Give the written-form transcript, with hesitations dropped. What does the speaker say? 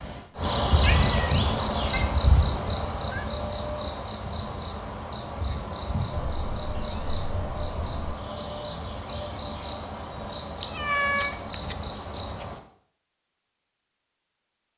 (no speech)